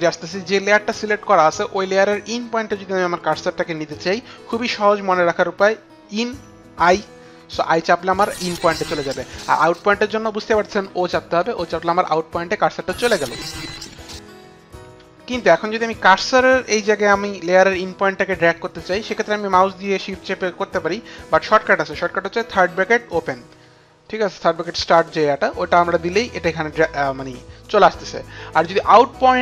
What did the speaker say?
আসতেছি যে লেয়ারটা সিলেক্ট করা আছে ওই লেয়ারের ইন পয়েন্টে যদি আমি আমার কার্সারটাকে নিতে চাই, খুবই সহজ মনে রাখার উপায়, ইন আই, সো আই চাপলে আমার ইন পয়েন্টে চলে যাবে। আর আউট পয়েন্টের জন্য বুঝতে পারছেন ও চাপতে হবে, ও চাপলে আমার আউট পয়েন্টে কার্সারটা চলে গেল। কিন্তু এখন যদি আমি কার্সারের এই জায়গায় আমি লেয়ারের ইন পয়েন্টটাকে ড্র্যাগ করতে চাই, সেক্ষেত্রে আমি মাউস দিয়ে শিফট চেপে করতে পারি, বাট শর্টকাট আছে, শর্টকাট হচ্ছে থার্ড ব্র্যাকেট ওপেন, ঠিক আছে, থার্ড ব্র্যাকেট স্টার্ট যে এটা ওটা আমরা দিলেই এটা এখানে মানে চলে আসতেছে। আর যদি আউট পয়েন্ট